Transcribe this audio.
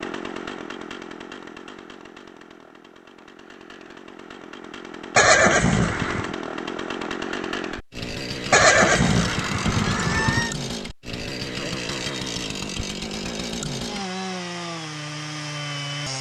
(no speech)